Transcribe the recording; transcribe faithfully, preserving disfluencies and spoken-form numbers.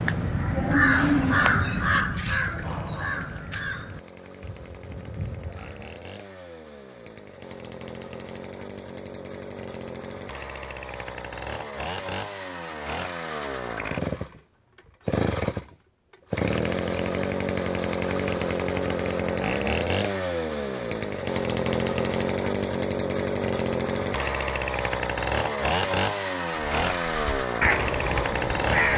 (no speech)